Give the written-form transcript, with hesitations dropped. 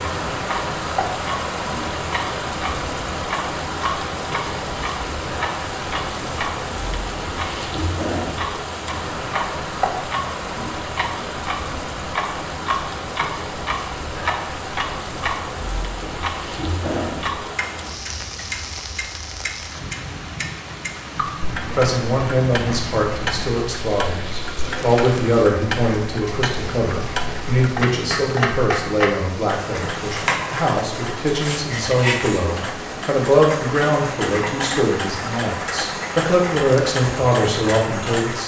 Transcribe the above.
Pressing one hand on this part to still its throbbings, while with the other he pointed to a crystal cover, beneath which a silken purse lay on a black velvet cushion. The house, with kitchens and cellars below, had above the ground floor 2 stories and attics. Recollect what our excellent father so often told us?